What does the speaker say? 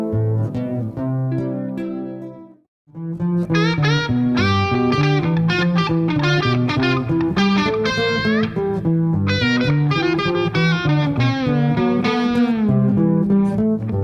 (no speech)